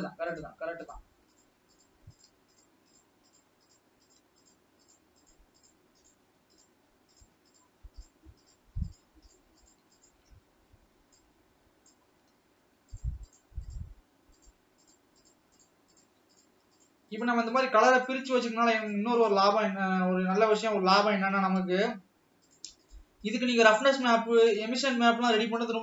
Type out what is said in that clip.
Correct தான். இப்போ நம்ம இந்த மாதிரி கலரை பிரிச்சு வச்சுக்கனால இன்னொரு ஒரு லாபம் என்ன, ஒரு நல்ல விஷயம், ஒரு லாபம் என்னன்னா நமக்கு இதுக்கு நீங்க ரஃப்னஸ் மேப், எமிஷன் மேப்லாம் ரெடி பண்றது